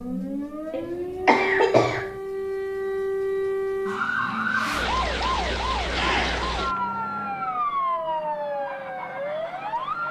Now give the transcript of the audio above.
(no speech)